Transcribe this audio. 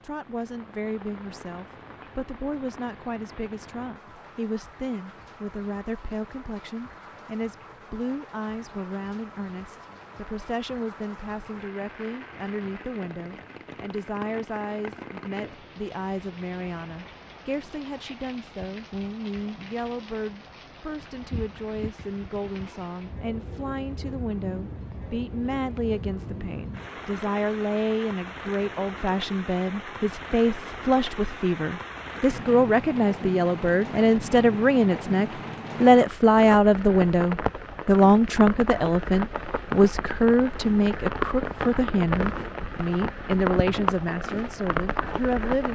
Trot wasn't very big herself, but the boy was not quite as big as Trot. He was thin, with a rather pale complexion, and his blue eyes were round and earnest. The procession was then passing directly underneath the window, and Desire's eyes met the eyes of Marianna. Scarcely had she done so when the yellow bird burst into a joyous and golden song, and flying to the window, beat madly against the pane. Desire lay in a great old-fashioned bed, his face flushed with fever. This girl recognized the yellow bird, and instead of wringing its neck, let it fly out of the window. The long trunk of the elephant was curved to make a crook for the handle. In the relations of master and servant, who have lived